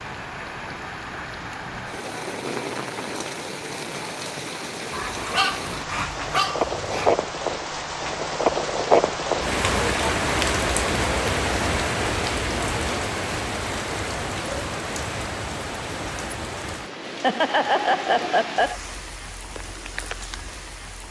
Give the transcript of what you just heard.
Ha ha ha ha ha ha!